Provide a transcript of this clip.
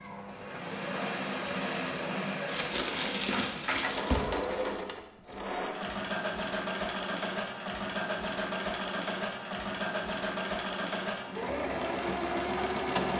(no speech)